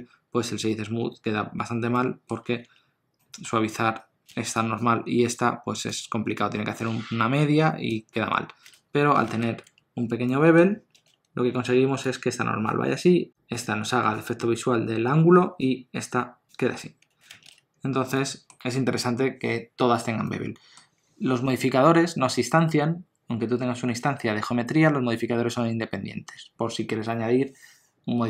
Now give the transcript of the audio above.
pues el 6 Smooth queda bastante mal porque suavizar está normal y esta pues es complicado, tiene que hacer una media y queda mal. Pero al tener un pequeño bevel, lo que conseguimos es que esta normal vaya así, esta nos haga el efecto visual del ángulo y esta queda así. Entonces es interesante que todas tengan bevel. Los modificadores no se instancian, aunque tú tengas una instancia de geometría, los modificadores son independientes, por si quieres añadir un modificador